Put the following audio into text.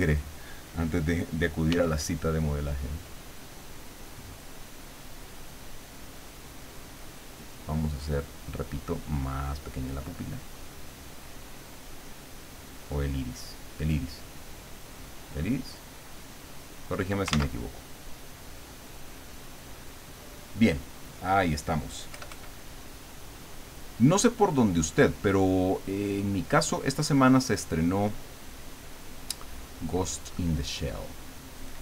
antes de acudir a la cita de modelaje. Vamos a hacer, repito, más pequeña la pupila o el iris. Corrígeme si me equivoco. Bien, ahí estamos. No sé por dónde usted, pero en mi caso esta semana se estrenó Ghost in the Shell.